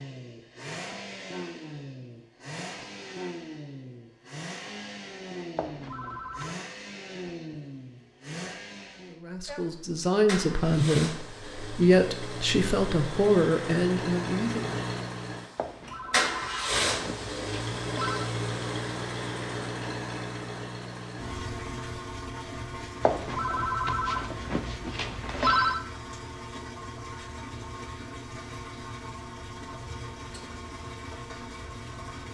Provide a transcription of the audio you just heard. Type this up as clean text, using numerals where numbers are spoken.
Rascal's designs upon her, yet she felt a horror and a grieving.